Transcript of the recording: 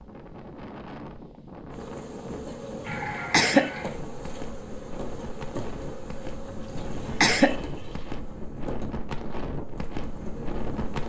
(no speech)